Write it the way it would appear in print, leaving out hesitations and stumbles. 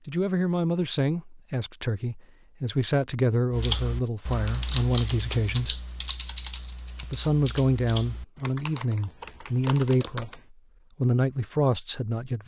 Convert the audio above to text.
"Did you ever hear my mother sing?" asked Turkey, as we sat together over her little fire on one of these occasions. The sun was going down on an evening in the end of April, when the nightly frosts had not yet